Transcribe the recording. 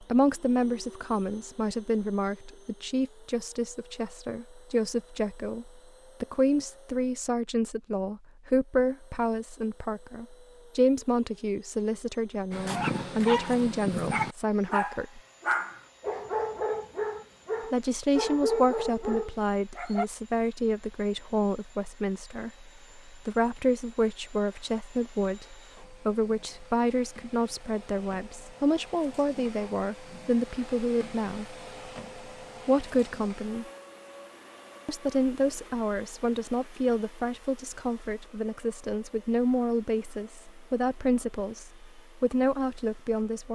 Amongst the members of Commons might have been remarked the Chief Justice of Chester, Joseph Jekyll, the Queen's 3 Sergeants-at-Law, Hooper, Powis and Parker, James Montague, Solicitor General, and the Attorney General, Simon Harcourt. Legislation was worked up and applied in the severity of the Great Hall of Westminster, the rafters of which were of chestnut wood, over which spiders could not spread their webs. How much more worthy they were than the people who live now. What good company! That in those hours one does not feel the frightful discomfort of an existence with no moral basis, without principles, with no outlook beyond this world.